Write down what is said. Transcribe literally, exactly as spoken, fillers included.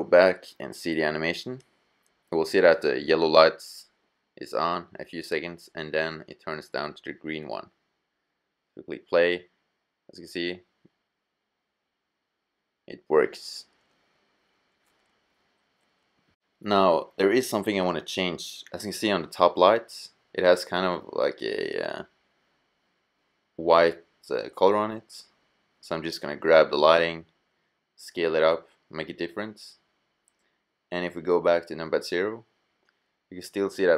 Go back and see the animation. We'll see that the yellow light is on a few seconds and then it turns down to the green one. We click play. As you can see, it works. Now there is something I want to change. As you can see on the top lights, it has kind of like a uh, white uh, color on it. So I'm just gonna grab the lighting, scale it up, make it different. And if we go back to numpad zero, you can still see that